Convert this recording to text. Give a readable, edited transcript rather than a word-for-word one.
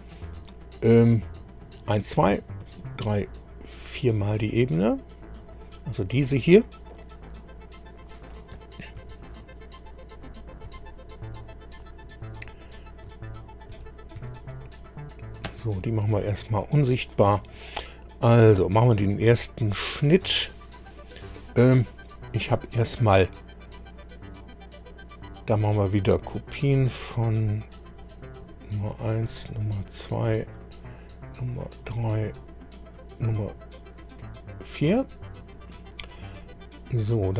1, 2, 3, 4 mal die Ebene. Also diese hier. So, die machen wir erstmal unsichtbar. Also machen wir den ersten Schnitt. Ich habe erstmal, da machen wir wieder Kopien von Nummer 1, Nummer 2, Nummer 3, Nummer 4. So,